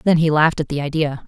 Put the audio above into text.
Then he laughed at the idea.